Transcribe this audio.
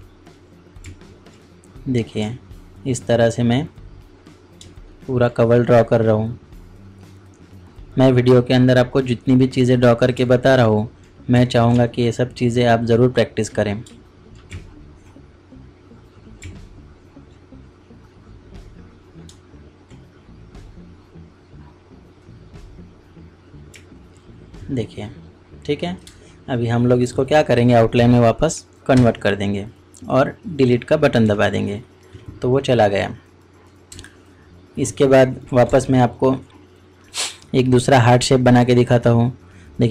देखिए इस तरह से मैं पूरा कवर ड्रॉ कर रहा हूँ। मैं वीडियो के अंदर आपको जितनी भी चीज़ें ड्रॉ करके बता रहा हूँ, मैं चाहूँगा कि ये सब चीज़ें आप ज़रूर प्रैक्टिस करें। देखिए ठीक है, अभी हम लोग इसको क्या करेंगे, आउटलाइन में वापस कन्वर्ट कर देंगे और डिलीट का बटन दबा देंगे तो वो चला गया। इसके बाद वापस मैं आपको एक दूसरा हार्ट शेप बना के दिखाता हूँ।